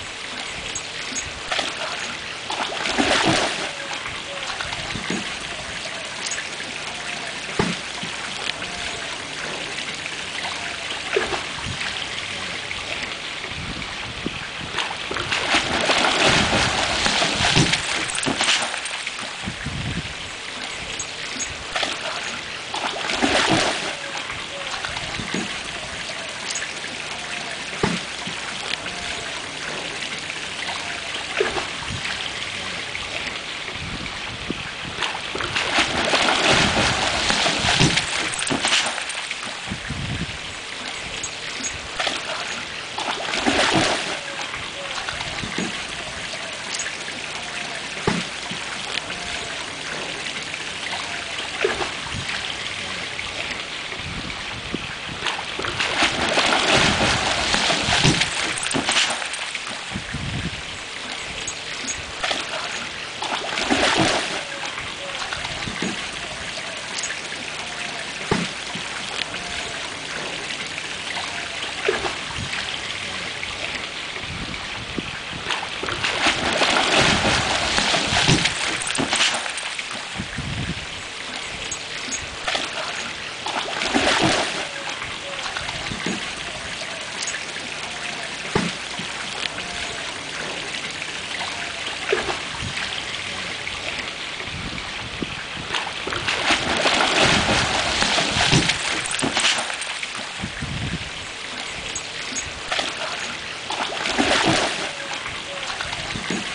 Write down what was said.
(no speech)